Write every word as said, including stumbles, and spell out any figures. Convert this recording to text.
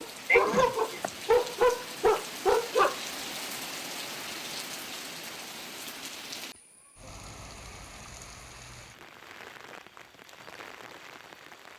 (no speech)